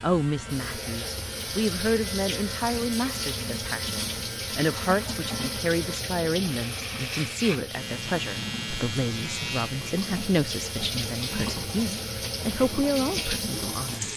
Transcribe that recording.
Oh, Miss Matthews, we have heard of men entirely masters of their passion, and of hearts which can carry this fire in them, and conceal it at their pleasure. The ladies, Robinson, hath no suspicion of any person here. I hope we are all persons of honor.